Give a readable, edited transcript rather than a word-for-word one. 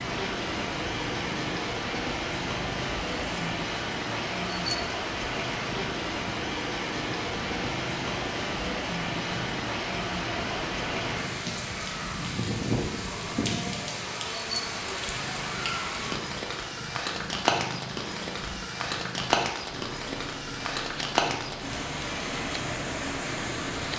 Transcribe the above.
(no speech)